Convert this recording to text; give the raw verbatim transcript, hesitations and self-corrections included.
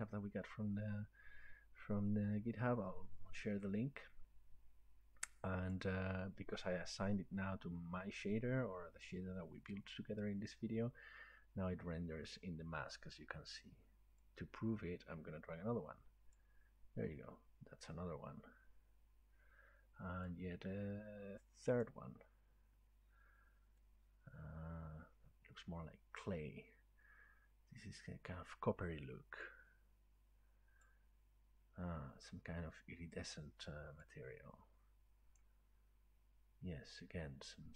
that we got from the from the GitHub. I'll share the link, and uh, because I assigned it now to my shader, or the shader that we built together in this video, now it renders in the mask, as you can see. To prove it, I'm going to drag another one. There you go. That's another one, and yet a third one. Uh, looks more like clay. This is a kind of coppery look. Ah, some kind of iridescent uh, material. Yes, again, some